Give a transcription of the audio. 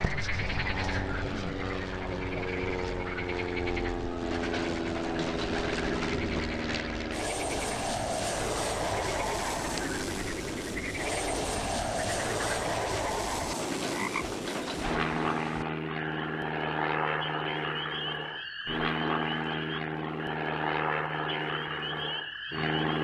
(no speech)